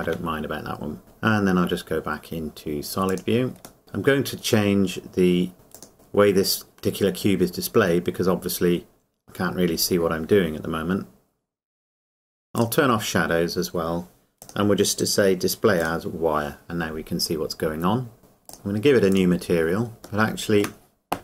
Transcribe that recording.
I don't mind about that one. And then I'll just go back into solid view. I'm going to change the way this particular cube is displayed because obviously I can't really see what I'm doing at the moment. I'll turn off shadows as well, and we'll just say display as wire, and now we can see what's going on. I'm going to give it a new material, but actually